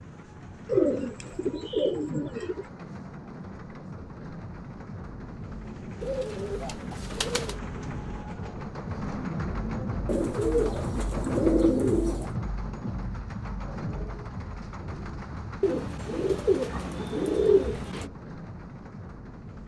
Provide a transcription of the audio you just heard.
(no speech)